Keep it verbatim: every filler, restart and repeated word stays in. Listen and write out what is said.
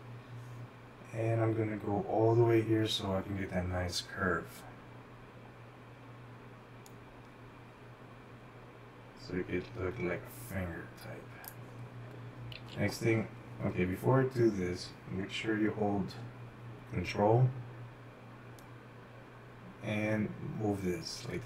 And I'm going to go all the way here so I can get that nice curve. So it looked like a finger type. Next thing, okay, before I do this, make sure you hold Control and move this like